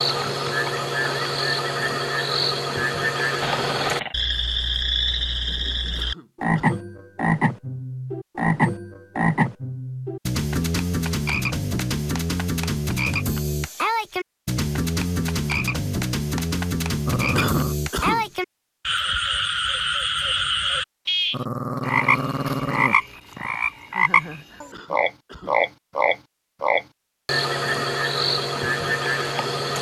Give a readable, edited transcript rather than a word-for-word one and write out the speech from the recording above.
(no speech)